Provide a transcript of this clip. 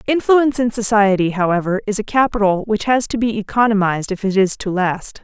Influence in society, however, is a capital which has to be economized if it is to last.